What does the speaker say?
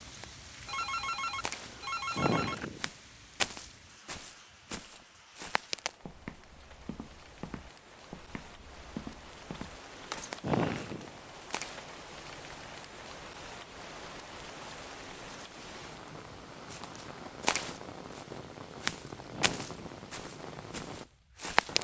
(no speech)